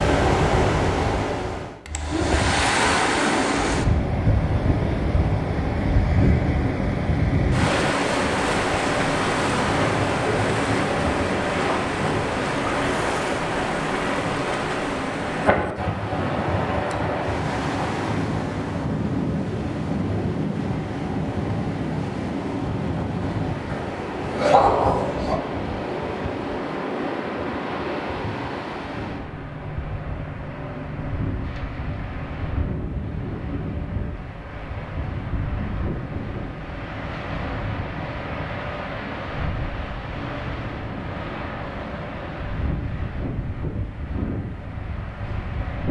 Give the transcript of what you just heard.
(no speech)